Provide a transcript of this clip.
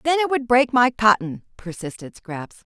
Then it would break my cotton, persisted Scraps.